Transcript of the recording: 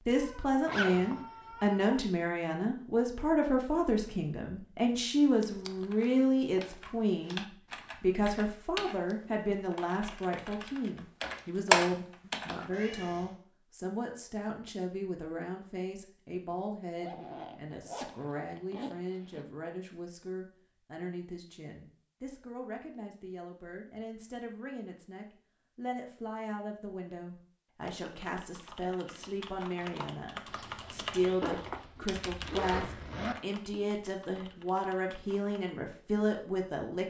This pleasant land, unknown to Marianna, was part of her father's kingdom, and she was really its queen because her father had been the last rightful king. He was old, not very tall, somewhat stout and chubby, with a round face, a bald head, and a scraggly fringe of reddish whisker underneath his chin. This girl recognized the yellow bird, and instead of wringing its neck, let it fly out of the window. "I shall cast a spell of sleep on Marianna, steal the crystal flask, empty it of the water of healing, and refill it with a liquid